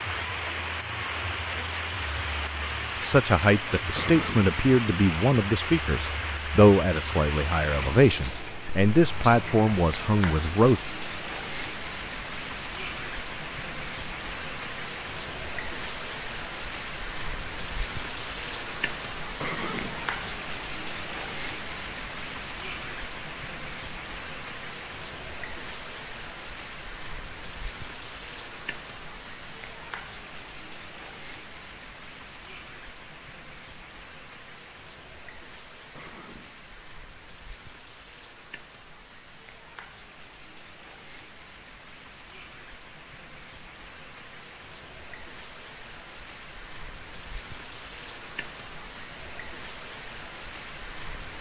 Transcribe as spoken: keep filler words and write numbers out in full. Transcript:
such a height that the statesman appeared to be one of the speakers, though at a slightly higher elevation, and this platform was hung with roses.